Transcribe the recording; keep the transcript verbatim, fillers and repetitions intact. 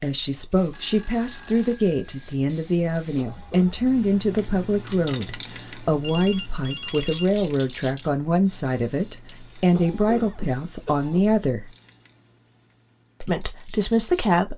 As she spoke, she passed through the gate at the end of the avenue and turned into the public road, a wide pike with a railroad track on one side of it and a bridle path on the other. Dismiss the cab